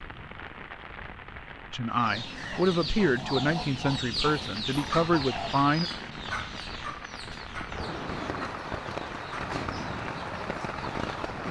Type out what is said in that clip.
An eye would have appeared to a 19th century person to be covered with fine